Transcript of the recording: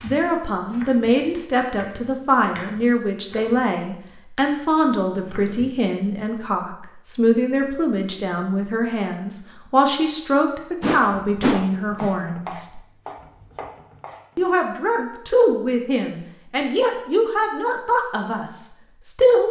Thereupon the maiden stepped up to the fire near which they lay, and fondled the pretty hen and cock, smoothing their plumage down with her hands, while she stroked the cow between her horns. "You have drunk too with him, and yet you have not thought of us. Still,